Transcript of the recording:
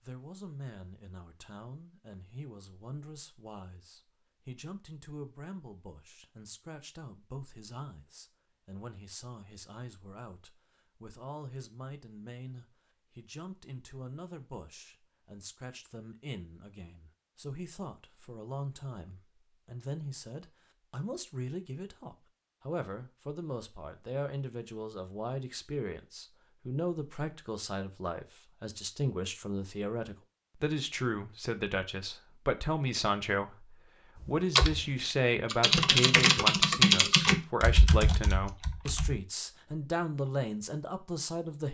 There was a man in our town, and he was wondrous wise. He jumped into a bramble bush and scratched out both his eyes, and when he saw his eyes were out, with all his might and main, he jumped into another bush and scratched them in again. So he thought for a long time, and then he said, "I must really give it up." However, for the most part, they are individuals of wide experience, who know the practical side of life, as distinguished from the theoretical. "That is true," said the Duchess. "But tell me, Sancho, what is this you say about the cave of Montesinos, for I should like to know?" "The streets, and down the lanes, and up the side of the